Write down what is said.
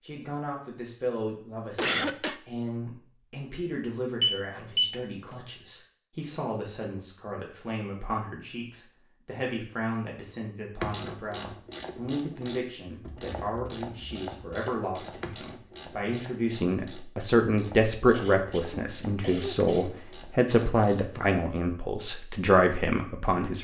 She had gone off with this fellow Lavassin, and Peter delivered her out of his dirty clutches." He saw the sudden scarlet flame upon her cheeks, the heavy frown that descended upon her brow, and with the conviction that already she was forever lost to him, by introducing a certain desperate recklessness into his soul, had supplied the final impulse to drive him upon his